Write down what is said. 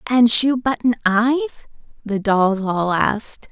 "And shoe-button eyes?" the dolls all asked.